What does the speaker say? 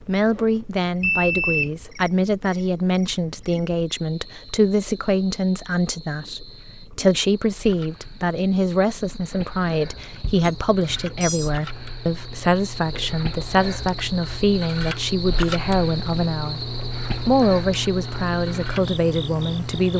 Melbury then, by degrees, admitted that he had mentioned the engagement to this acquaintance and to that, till she perceived that in his restlessness and pride he had published it everywhere. Of satisfaction, the satisfaction of feeling that she would be the heroine of an hour. Moreover, she was proud as a cultivated woman to be the